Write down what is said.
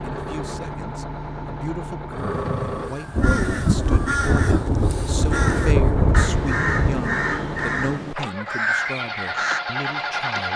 In a few seconds, a beautiful girl in white robes stood before them, so fair and sweet and young that no pen could describe her. A little child